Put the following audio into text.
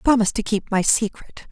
Promise to keep my secret.